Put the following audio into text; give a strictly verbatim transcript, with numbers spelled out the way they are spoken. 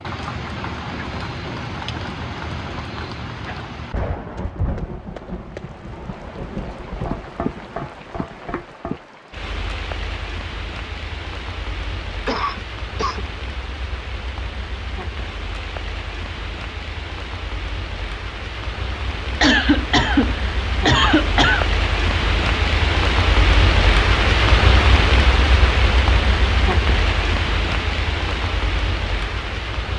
(no speech)